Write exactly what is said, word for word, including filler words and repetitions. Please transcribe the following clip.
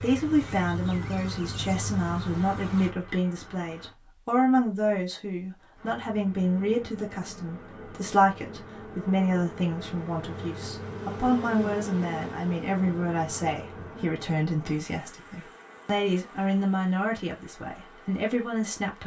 These will be found among those whose chests and arms will not admit of being displayed, or among those who, not having been reared to the custom, dislike it, with many other things from want of use. "Upon my word as a man, I mean every word I say," he returned enthusiastically. Ladies are in the minority up this way, and every one is snapped